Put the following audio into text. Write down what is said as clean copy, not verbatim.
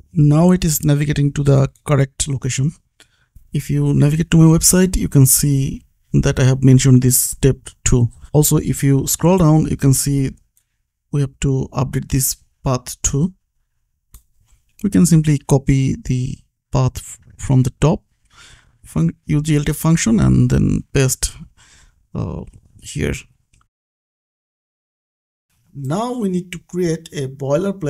Now it is navigating to the correct location. If you navigate to my website, you can see that I have mentioned this step 2. Also, if you scroll down, you can see we have to update this path too. We can simply copy the path from the top, use the LTF function, and then paste here. Now we need to create a boilerplate